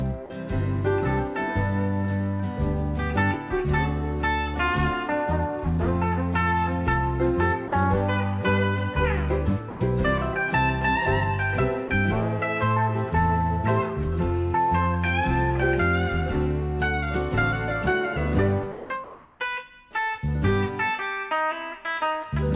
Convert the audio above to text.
(no speech)